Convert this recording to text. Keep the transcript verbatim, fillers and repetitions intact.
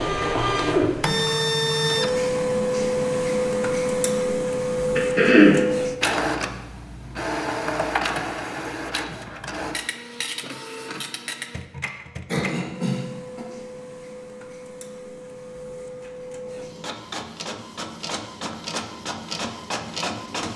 (no speech)